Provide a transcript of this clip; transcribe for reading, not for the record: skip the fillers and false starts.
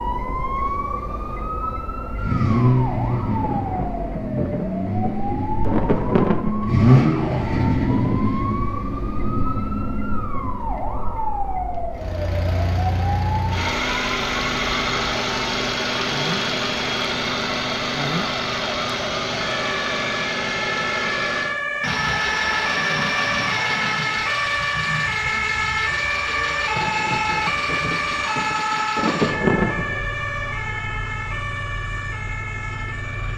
(no speech)